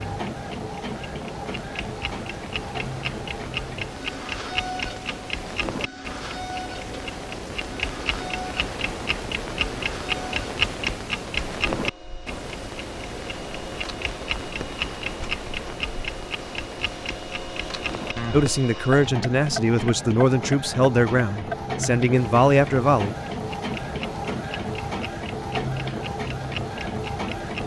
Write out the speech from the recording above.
Noticing the courage and tenacity with which the northern troops held their ground, sending in volley after volley,